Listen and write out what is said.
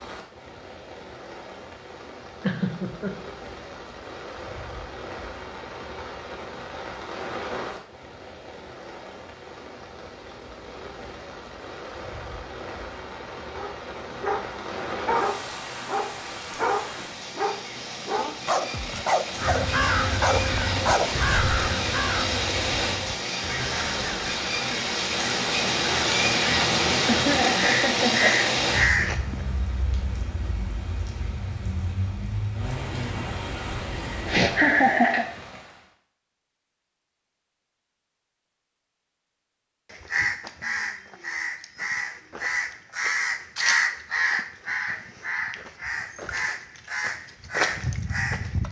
(no speech)